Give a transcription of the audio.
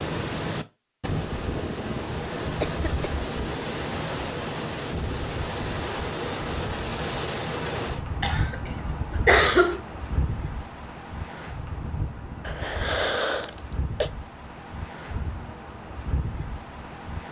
(no speech)